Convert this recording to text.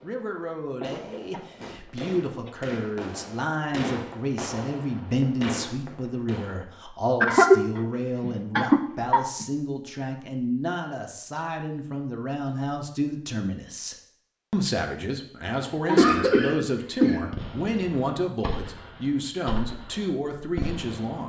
River Road, eh? Beautiful curves, lines of grace at every bend and sweep of the river. All steel rail and rock ballast single track, and not a siding from the roundhouse to the terminus. Some savages, as for instance those of Timor, when in want of bullets, use stones 2 or 3 inches long.